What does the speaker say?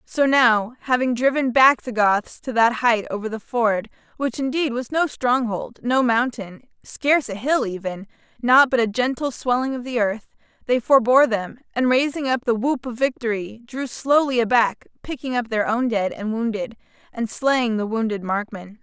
So now, having driven back the Goths to that height over the ford, which indeed was no stronghold, no mountain, scarce a hill even, naught but a gentle swelling of the earth, they forbore them, and raising up the whoop of victory, drew slowly aback, picking up their own dead and wounded, and slaying the wounded markmen.